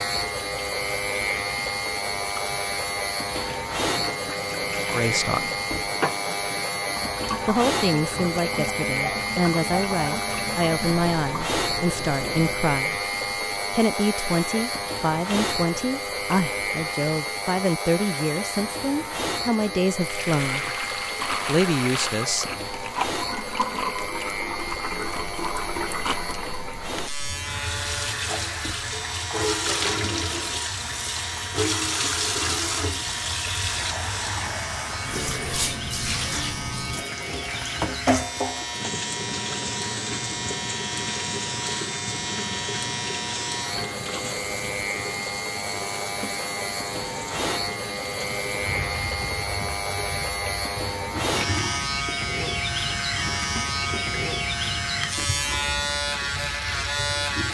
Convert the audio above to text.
Race talk. The whole thing seemed like yesterday, and as I write, I open my eyes and start and cry. Can it be 20, 5 and 20? By Jove, 5 and 30 years since then? How my days have flown. Lady Eustace.